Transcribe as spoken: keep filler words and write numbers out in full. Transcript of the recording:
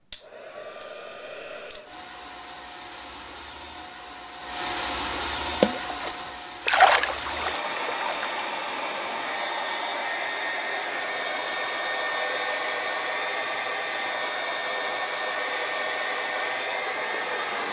(no speech)